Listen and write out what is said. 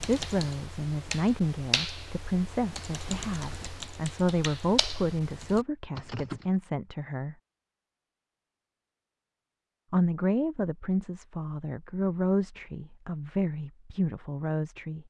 This rose and this nightingale the princess said to have, and so they were both put into silver caskets and sent to her. On the grave of the prince's father grew a rose tree, a very beautiful rose tree.